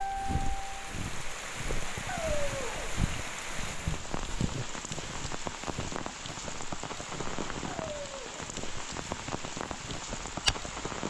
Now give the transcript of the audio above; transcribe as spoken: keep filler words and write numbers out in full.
(no speech)